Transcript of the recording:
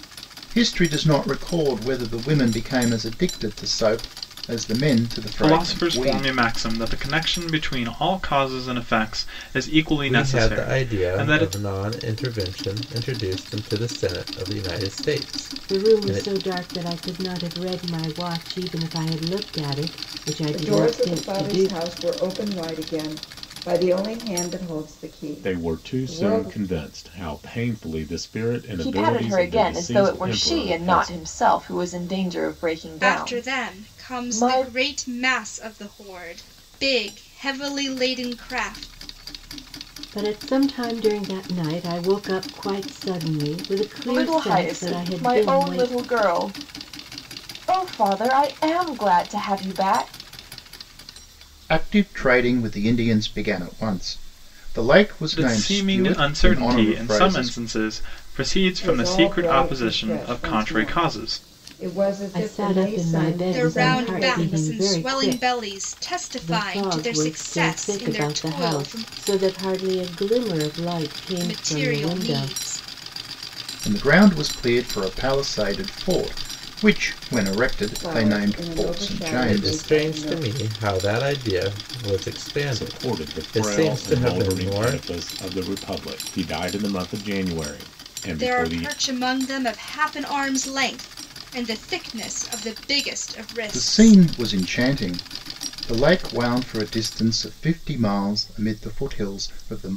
History does not record whether the women became as addicted to soap as the men to the fragrant Philosophers form a maxim that the connection between all causes and effects is equally necessary. We had the idea of non-intervention introduced into the Senate of the United States. The room was so dark that I could not have read my watch even if I had looked at it, which I did not think to do. The doors of the Father's house were opened wide again by the only hand that holds the key. They were too soon convinced how painfully the spirit and abilities of the deceased emperor. He patted her again as though it were she and not himself who was in danger of breaking down. After them comes the great mass of the horde, big, heavily laden craft. But at some time during that night I woke up quite suddenly with a clear sense that I had been my own little girl. Oh, Father, I am glad to have you back. Active trading with the Indians began at once. The lake was named seeming uncertainty in some instances proceeds from the secret opposition of contrary causes. It was as if their round backs and swelling bellies testifying to their success in their toil so that hardly a glimmer of light came from the window. And the ground was cleared for a palisaded fort, which, when erected, they named Fort St. James. It is strange to me how that idea was expanded. It seems to have been more of the Republic. He died in the month of January. And there are perch among them of half an arm's length, and the thickness of the biggest of wrists. The scene was enchanting. The lake wound for a distance of 50 miles amid the foothills of the